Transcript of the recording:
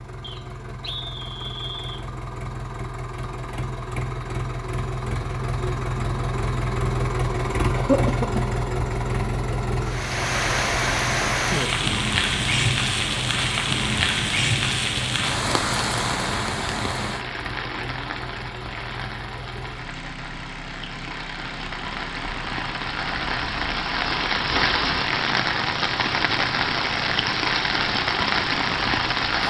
(no speech)